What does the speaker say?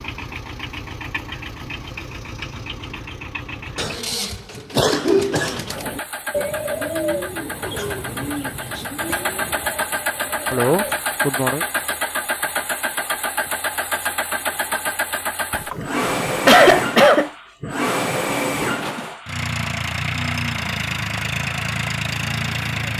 Hello, good morning.